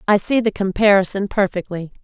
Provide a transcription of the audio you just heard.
I see the comparison perfectly.